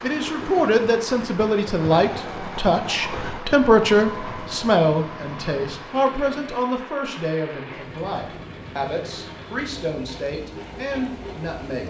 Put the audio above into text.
It is reported that sensibility to light, touch, temperature, smell, and taste are present on the first day of infant life. Habits, pre-stone state, and nutmeg